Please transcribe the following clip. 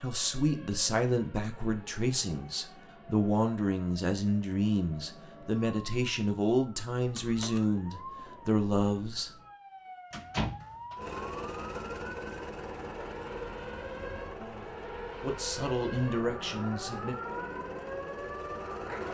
How sweet the silent backward tracings, the wanderings as in dreams, the meditation of old times resumed, their loves. What subtle indirection and significance.